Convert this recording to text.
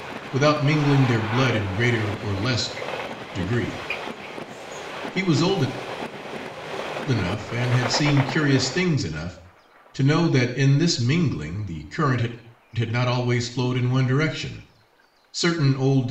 without mingling their blood in greater or less degree. He was old enough and had seen curious things enough to know that in this mingling the current had not always flowed in one direction. Certain old